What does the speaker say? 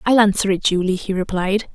"I'll answer it, Julie," he replied.